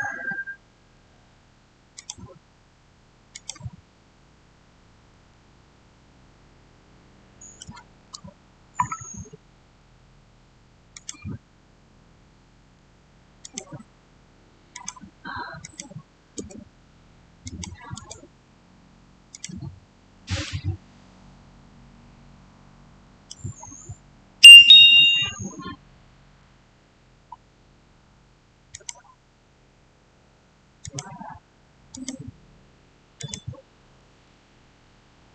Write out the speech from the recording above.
(no speech)